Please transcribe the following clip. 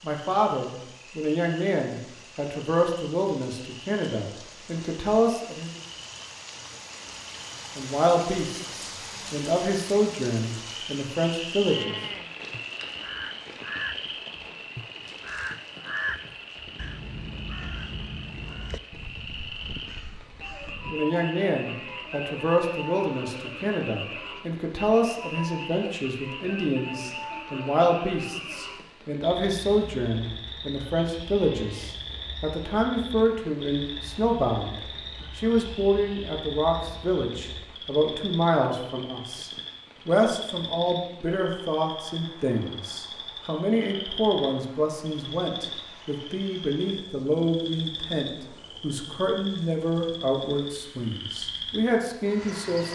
My father, when a young man, had traversed the wilderness to Canada and could tell us of wild beasts and of his sojourn in the French villages. When a young man had traversed the wilderness to Canada and could tell us of his adventures with Indians and wild beasts and of his sojourn in the French villages. At the time referred to in Snowbound, she was boarding at the Rocks village, about 2 miles from us, west from all bitter thoughts and things. How many a poor one's blessings went with thee beneath the low green tent, whose curtain never outward swings. We had scanty sources